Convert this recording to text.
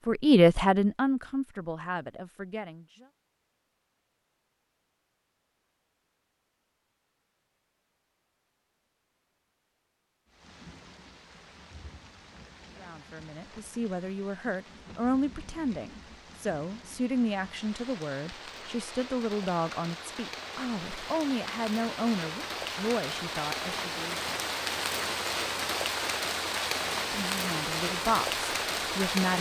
for Edith had an uncomfortable habit of forgetting just around for a minute to see whether you were hurt or only pretending. So, suiting the action to the word, she stood the little dog on its feet. Oh, if only it had no owner, what joy, she thought as she gazed in her hand a little box with